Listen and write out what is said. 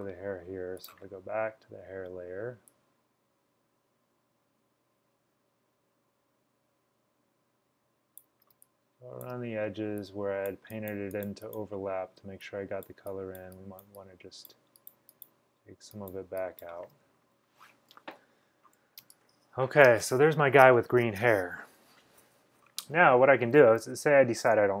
the hair here, so if I go back to the hair layer, around the edges where I had painted it in to overlap to make sure I got the color in, we might want to just take some of it back out. Okay, so there's my guy with green hair. Now what I can do is, say I decide I don't